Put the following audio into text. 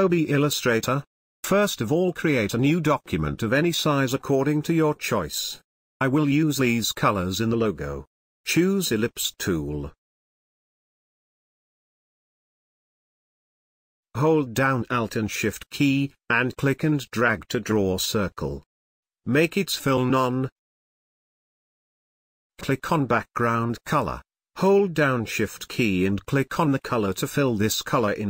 Adobe Illustrator. First of all, create a new document of any size according to your choice. I will use these colors in the logo. Choose Ellipse tool. Hold down Alt and Shift key, and click and drag to draw circle. Make its fill none. Click on background color. Hold down Shift key and click on the color to fill this color in.